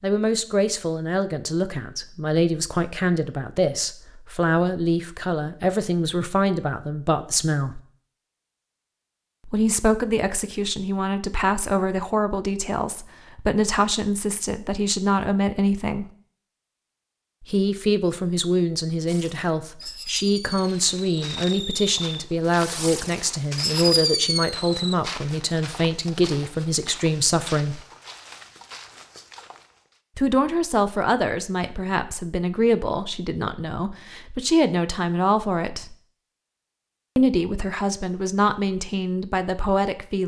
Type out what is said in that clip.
They were most graceful and elegant to look at. My lady was quite candid about this. Flower, leaf, colour, everything was refined about them but the smell. When he spoke of the execution, he wanted to pass over the horrible details, but Natasha insisted that he should not omit anything. He, feeble from his wounds and his injured health, she, calm and serene, only petitioning to be allowed to walk next to him in order that she might hold him up when he turned faint and giddy from his extreme suffering. To adorn herself for others might perhaps have been agreeable, she did not know, but she had no time at all for it. Unity with her husband was not maintained by the poetic feeling